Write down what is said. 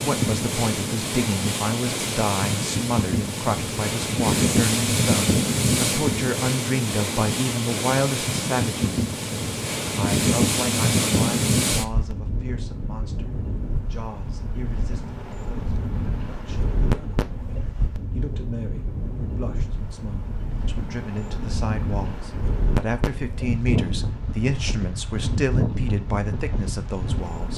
What was the point of this digging if I was to die smothered and crushed by this walk of burning stone, a torture undreamed of by even the wildest savages? I felt like I was lying in the jaws of a fearsome monster, jaws irresistible. He looked at Mary, blushed and smiled. Were driven into the side walls, but after 15 meters, the instruments were still impeded by the thickness of those walls.